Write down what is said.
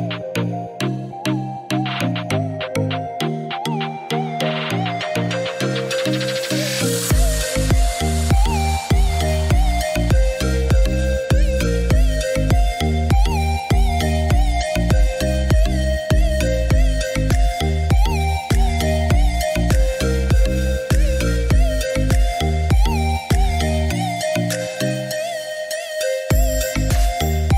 (no speech)